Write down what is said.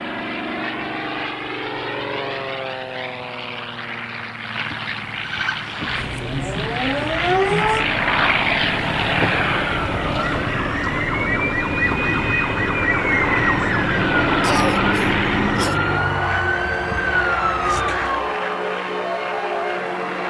(no speech)